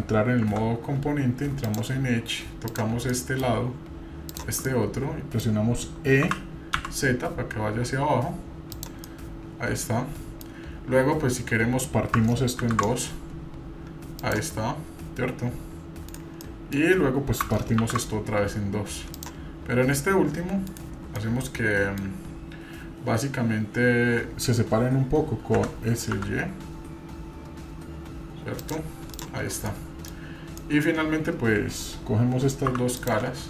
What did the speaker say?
entrar en el modo componente, entramos en Edge, tocamos este lado, este otro, y presionamos Z para que vaya hacia abajo. Ahí está. Luego, pues si queremos, partimos esto en dos. Ahí está, ¿cierto? Y luego pues partimos esto otra vez en dos. Pero en este último hacemos que básicamente se separen un poco con SY, ¿cierto? Ahí está. Y finalmente pues cogemos estas dos caras